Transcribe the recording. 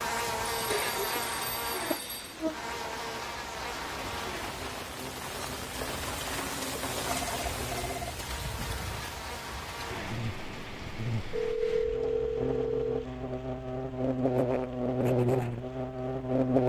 (no speech)